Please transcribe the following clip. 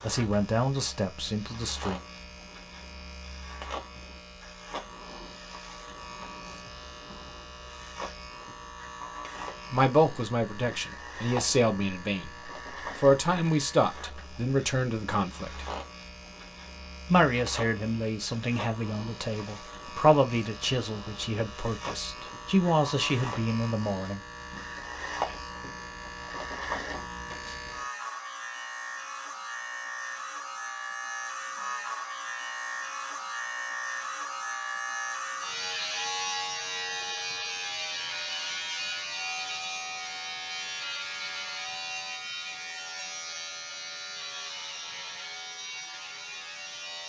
as he went down the steps into the street. My bulk was my protection, and he assailed me in vain. For a time we stopped, then returned to the conflict. Marius heard him lay something heavy on the table, probably the chisel which he had purchased. She was as she had been in the morning.